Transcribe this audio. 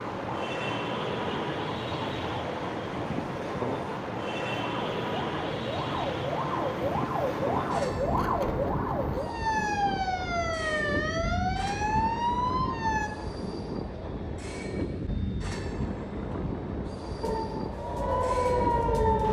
(no speech)